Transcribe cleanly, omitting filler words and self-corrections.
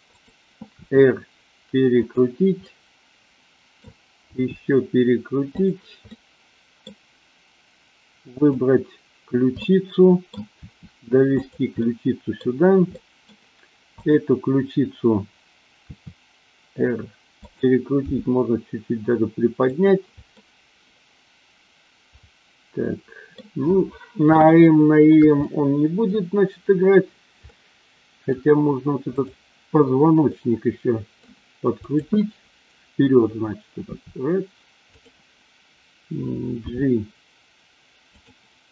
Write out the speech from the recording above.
R перекрутить, еще перекрутить, выбрать ключицу, довести ключицу сюда, эту ключицу R перекрутить, можно чуть-чуть даже приподнять. Так, ну, на АМ он не будет, значит, играть, хотя можно вот этот позвоночник еще подкрутить вперед, значит, этот G